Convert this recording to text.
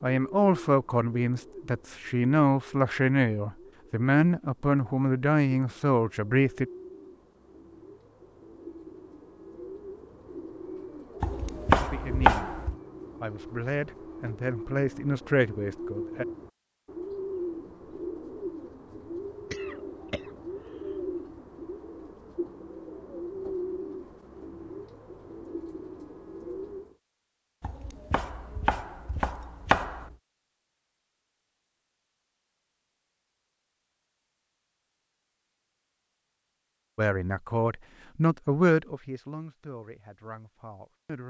I am also convinced that she knows Lacheneur, the man upon whom the dying soldier breathed. I was bled and then placed in a strait-waistcoat. Were in accord, not a word of his long story had rung false.